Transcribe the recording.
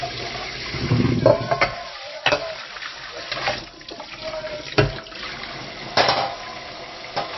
(no speech)